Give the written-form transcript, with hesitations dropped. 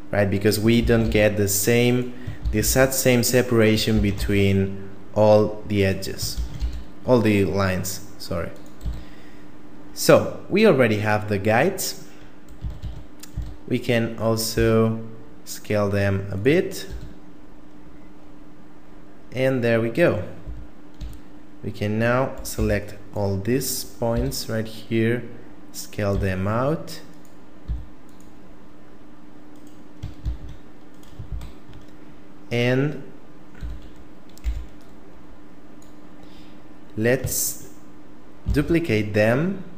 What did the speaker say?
right? Because we don't get the exact same separation between all the edges, all the lines, sorry. So we already have the guides. We can also scale them a bit, and there we go. We can now select all these points right here, scale them out, and let's duplicate them